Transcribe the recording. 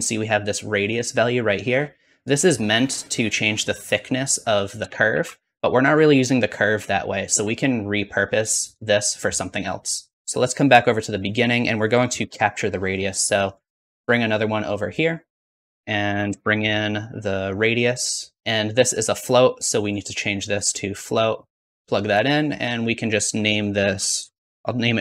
See, we have this radius value right here. This is meant to change the thickness of the curve, but we're not really using the curve that way, so we can repurpose this for something else. So let's come back over to the beginning, and we're going to capture the radius. So bring another one over here, and bring in the radius. And this is a float, so we need to change this to float. Plug that in, and we can just name this, I'll name it